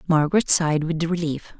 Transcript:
Margaret sighed with relief.